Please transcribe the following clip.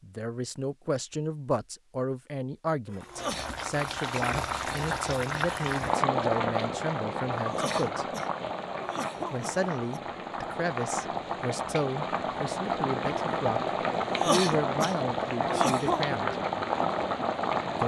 There is no question of but or of any argument, said Shoglath in a tone that made the timid old man tremble from head to foot. When suddenly, a crevice, or stone, or slippery bit of rock, threw her violently to the ground.